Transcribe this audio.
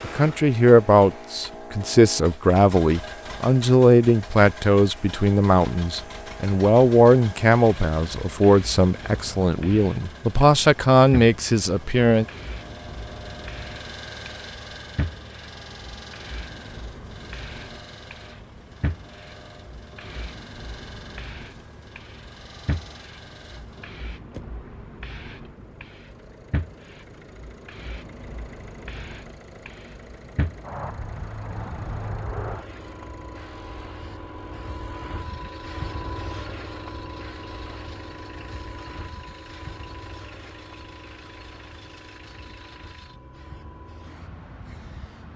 The country hereabouts consists of gravelly, undulating plateaus between the mountains, and well-worn camel paths afford some excellent wheeling. The Pasha Khan makes his appearance